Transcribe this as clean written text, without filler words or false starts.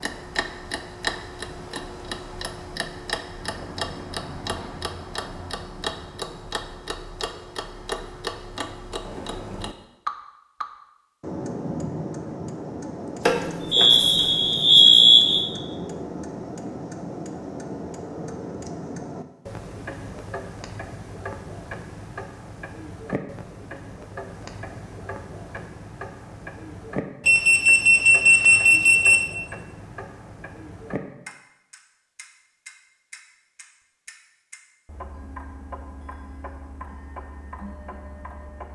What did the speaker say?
(no speech)